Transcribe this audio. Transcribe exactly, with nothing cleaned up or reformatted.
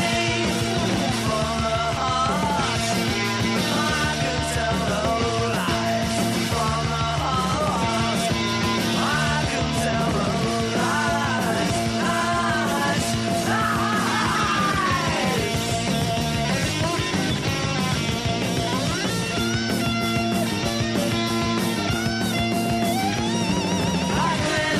(no speech)